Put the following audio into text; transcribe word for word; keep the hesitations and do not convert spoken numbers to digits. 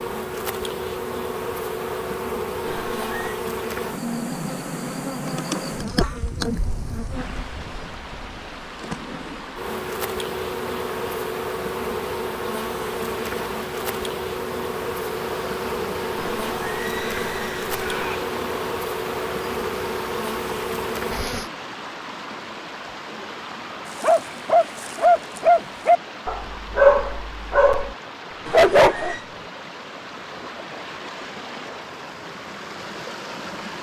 (no speech)